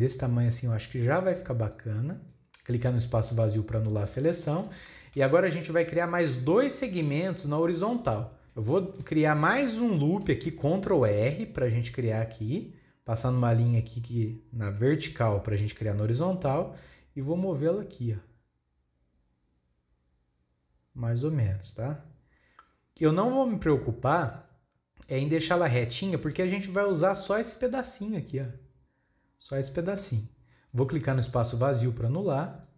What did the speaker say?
Desse tamanho assim eu acho que já vai ficar bacana. Clicar no espaço vazio para anular a seleção. E agora a gente vai criar mais 2 segmentos na horizontal. Eu vou criar mais um loop aqui, Ctrl R, para a gente criar aqui. Passando uma linha aqui na vertical para a gente criar na horizontal. E vou movê-la aqui, ó. Mais ou menos, tá? Eu não vou me preocupar em deixá-la retinha, porque a gente vai usar só esse pedacinho aqui, ó. Só esse pedacinho. Vou clicar no espaço vazio para anular